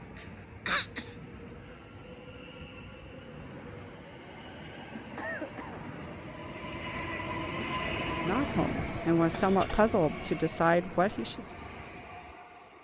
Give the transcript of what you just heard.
He was not home and was somewhat puzzled to decide what he should do.